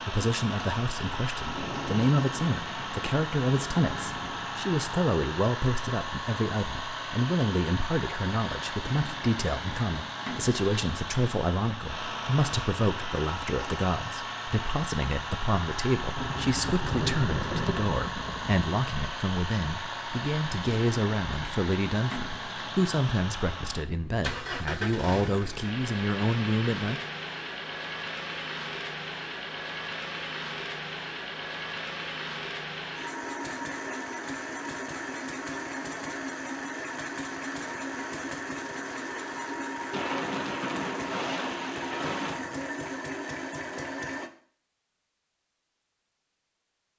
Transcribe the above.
the position of the house in question, the name of its owner, the character of its tenants. She was thoroughly well posted up in every item, and willingly imparted her knowledge with much detail and comment. The situation was a trifle ironical, and must have provoked the laughter of the gods. Depositing it upon the table, she swiftly turned to the door, and locking it from within, began to gaze around for Lady Dunfern, who sometimes breakfasted in bed. "Have you all those keys in your own room at night?"